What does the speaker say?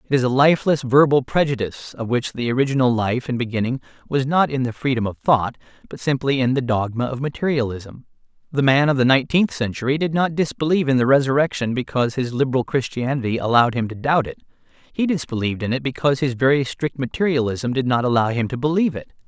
It is a lifeless verbal prejudice of which the original life and beginning was not in the freedom of thought, but simply in the dogma of materialism. The man of the 19th century did not disbelieve in the resurrection because his liberal Christianity allowed him to doubt it. He disbelieved in it because his very strict materialism did not allow him to believe it.